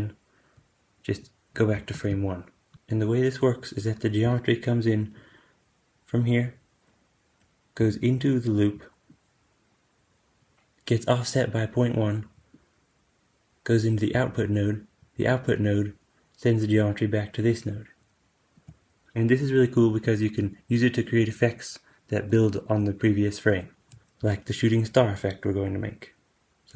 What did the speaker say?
just go back to frame 1. And the way this works is that the geometry comes in from here, goes into the loop, gets offset by 0.1, goes into the output node sends the geometry back to this node. And this is really cool because you can use it to create effects that build on the previous frame, like the shooting star effect we're going to make.